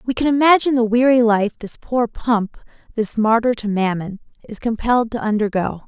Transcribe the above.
We can imagine the weary life this poor pump, this martyr to mammon, is compelled to undergo.